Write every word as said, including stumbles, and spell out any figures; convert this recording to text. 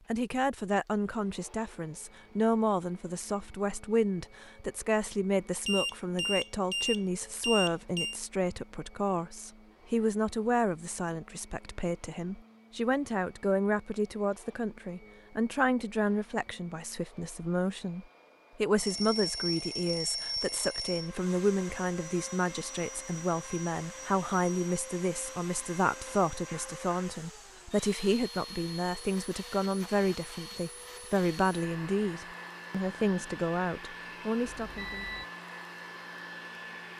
and he cared for their unconscious deference no more than for the soft west wind that scarcely made the smoke from the great tall chimneys swerve in its straight upward course. He was not aware of the silent respect paid to him. She went out, going rapidly towards the country, and trying to drown reflection by swiftness of motion. It was his mother's greedy ears that sucked in from the womankind of these magistrates and wealthy men how highly Mister This or Mister That thought of Mister Thornton, that if he had not been there things would have gone on very differently, very badly indeed. Her things to go out, only stopping from